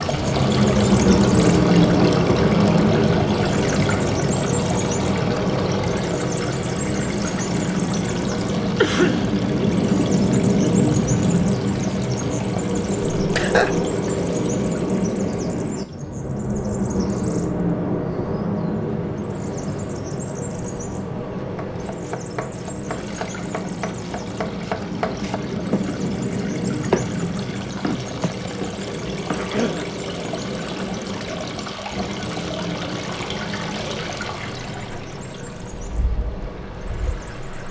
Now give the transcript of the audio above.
(no speech)